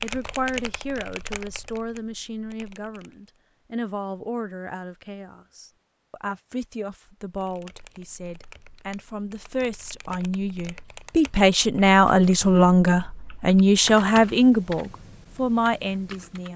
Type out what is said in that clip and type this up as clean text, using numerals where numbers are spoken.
It required a hero to restore the machinery of government and evolve order out of chaos. "You are Frithiof the Bold," he said, "and from the first I knew you. Be patient now a little longer, and you shall have Ingeborg, for my end is near."